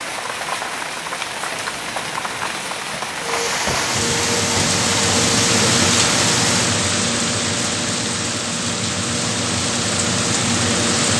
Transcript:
(no speech)